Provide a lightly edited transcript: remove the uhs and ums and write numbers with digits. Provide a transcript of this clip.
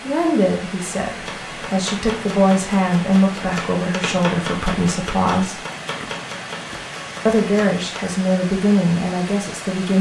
"Splendid," he said, as she took the boy's hand and looked back over her shoulder for Puppy's applause. "Brother Gerrish has made a beginning, and I guess it's the beginning